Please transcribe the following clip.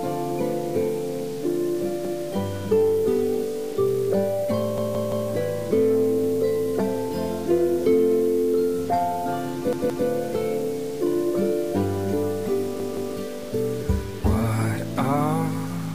(no speech)